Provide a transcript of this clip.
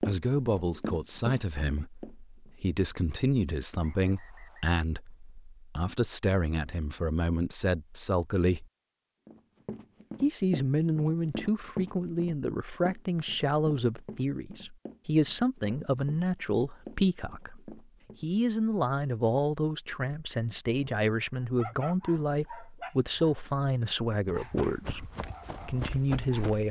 As Gobobbles caught sight of him, he discontinued his thumping and, after staring at him for a moment, said sulkily, "He sees men and women too frequently in the refracting shallows of theories. He is something of a natural peacock. He is in the line of all those tramps and stage Irishmen who have gone through life with so fine a swagger of words," continued his whale.